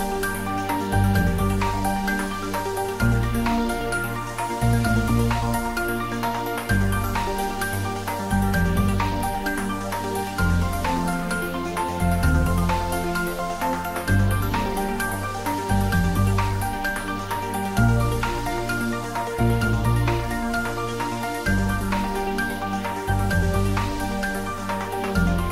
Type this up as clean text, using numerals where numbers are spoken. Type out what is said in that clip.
(no speech)